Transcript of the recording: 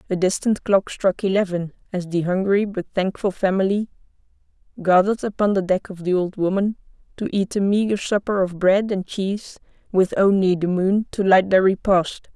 A distant clock struck 11 as the hungry but thankful family gathered upon the deck of the Old Woman to eat a meager supper of bread and cheese with only the moon to light their repast.